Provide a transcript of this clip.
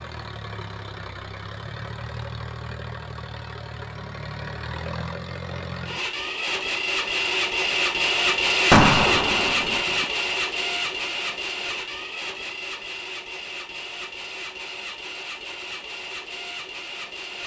(no speech)